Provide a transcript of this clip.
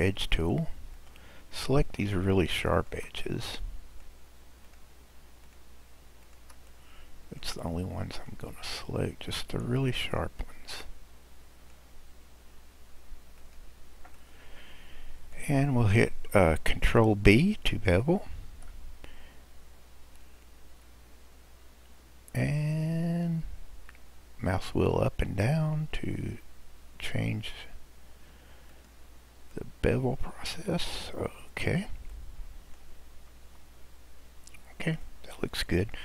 Edge tool. Select these really sharp edges. It's the only ones I'm going to select, just the really sharp ones. And we'll hit Control B to bevel. And mouse wheel up and down to change the bevel process. Okay. Okay, that looks good.